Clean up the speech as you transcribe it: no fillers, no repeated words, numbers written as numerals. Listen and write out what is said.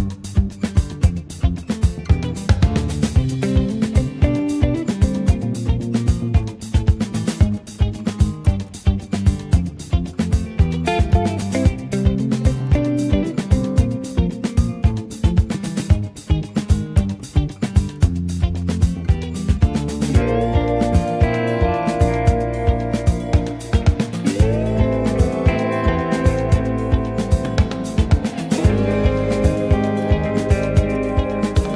(no speech)